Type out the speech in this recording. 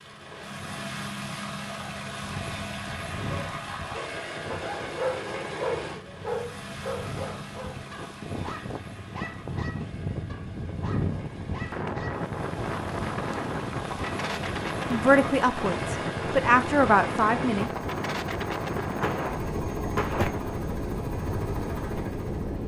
Vertically upwards, but after about 5 minutes,